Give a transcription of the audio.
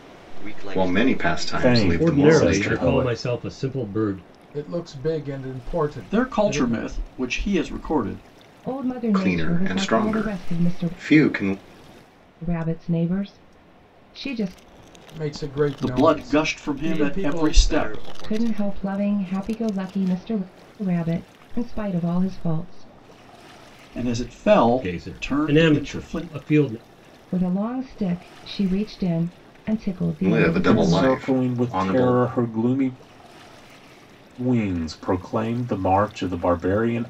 While many pastimes leave the moral nature. I call myself a simple bird. It looks big and important. Their culture myth, which he has recorded, cleaner and stronger. Few can. Rabbit's neighbors. She just makes a great noise. The blood gushed from him at every step. Couldn't help loving happy-go-lucky Mr. Rabbit in spite of all his faults. And as it fell, turned an amateur, a field. With a long stick, she reached in and tickled the live a double life. Circling with terror, her gloomy wings proclaimed the march of the barbarian